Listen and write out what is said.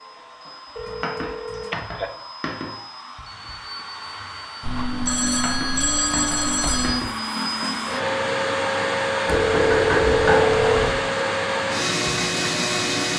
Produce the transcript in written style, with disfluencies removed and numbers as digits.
(no speech)